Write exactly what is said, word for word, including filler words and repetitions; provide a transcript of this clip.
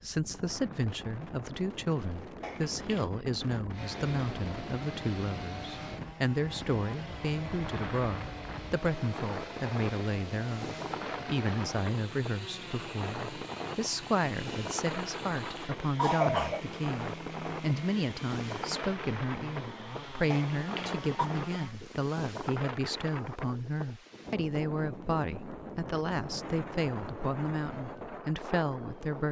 Since this adventure of the two children, this hill is known as the Mountain of the Two Lovers, and their story being rooted abroad, the Breton folk have made a lay thereof, even as I have rehearsed before. This squire had set his heart upon the daughter of the king, and many a time spoke in her ear, praying her to give him again the love he had bestowed upon her. Ready they were of body, at the last they failed upon the mountain, and fell with their burden.